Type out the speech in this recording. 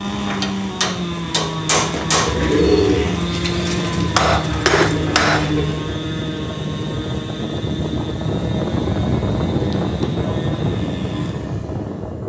(no speech)